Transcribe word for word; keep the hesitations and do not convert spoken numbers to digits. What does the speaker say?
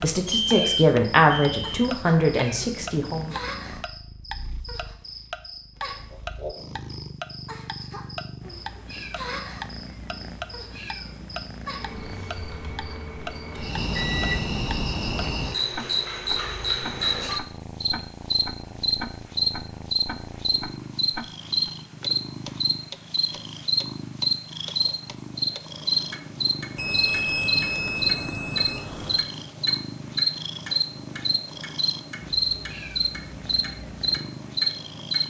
The statistics give an average of two hundred sixty homes.